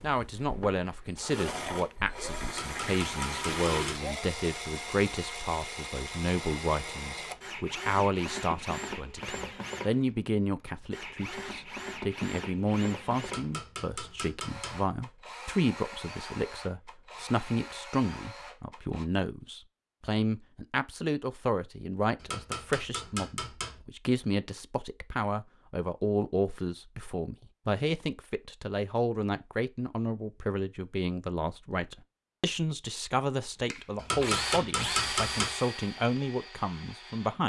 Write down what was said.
Now, it is not well enough considered to what accidents and occasions the world is indebted for the greatest part of those noble writings which hourly start up to entertain. Then you begin your Catholic treatise, taking every morning fasting, first shaking the vial, 3 drops of this elixir, snuffing it strongly up your nose. Claim an absolute authority and write as the freshest modern, which gives me a despotic power over all authors before me. I here think fit to lay hold on that great and honourable privilege of being the last writer. Physicians discover the state of the whole body by consulting only what comes from behind.